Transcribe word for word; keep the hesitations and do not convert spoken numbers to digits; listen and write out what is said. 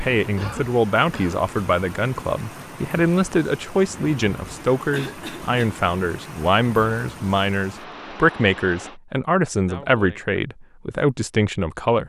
pay in considerable bounties offered by the gun club, he had enlisted a choice legion of stokers, iron founders, lime burners, miners, brickmakers, and artisans of every trade, without distinction of color.